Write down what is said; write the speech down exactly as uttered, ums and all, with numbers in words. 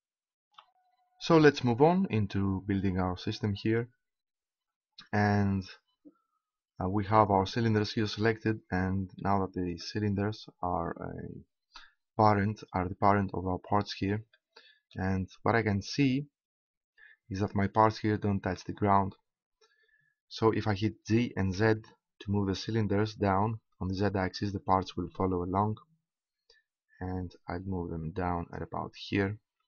So let's move on into building our system here, and uh, we have our cylinders here selected, and now that the cylinders are a parent are the parent of our parts here, and what I can see is that my parts here don't touch the ground. So if I hit G and Z to move the cylinders down on the Z axis, the parts will follow along, and I'll move them down at about here.